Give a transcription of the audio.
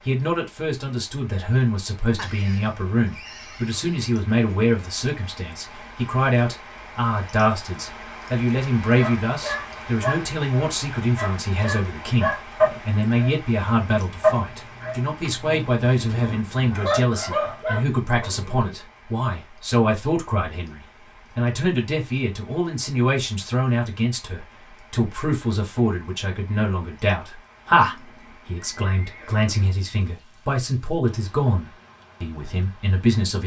He had not at first understood that Herne was supposed to be in the upper room, but as soon as he was made aware of the circumstance, he cried out, "Ah, dastards! have you let him brave you thus? There is no telling what secret influence he has over the king, and there may yet be a hard battle to fight. Do not be swayed by those who have inflamed your jealousy, and who could practise upon it." "Why, so I thought," cried Henry, "and I turned a deaf ear to all insinuations thrown out against her, till proof was afforded which I could no longer doubt. Ha!" he exclaimed, glancing at his finger, "by St. Paul, it is gone!" With him in a business of